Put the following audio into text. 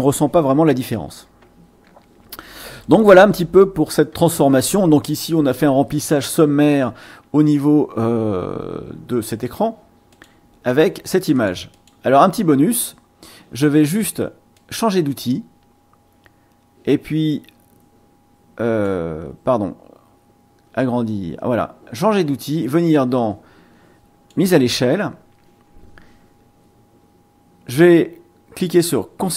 on ne ressent pas vraiment la différence. Donc voilà un petit peu pour cette transformation. Donc ici on a fait un remplissage sommaire au niveau de cet écran avec cette image. Alors un petit bonus, je vais juste changer d'outil et puis agrandir, voilà, changer d'outil, venir dans mise à l'échelle, je vais cliquer sur